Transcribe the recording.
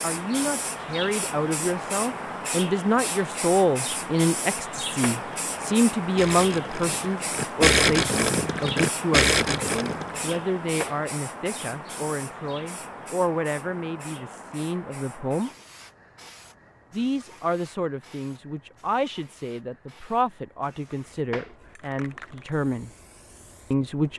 Are you not carried out of yourself? And does not your soul, in an ecstasy, seem to be among the persons or places of which you are speaking, whether they are in Ithaca, or in Troy, or whatever may be the scene of the poem? These are the sort of things which I should say that the prophet ought to consider and determine. Things which